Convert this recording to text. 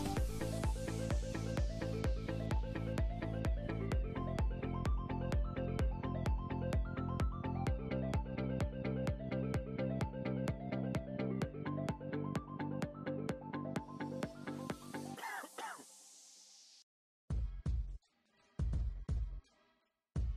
(no speech)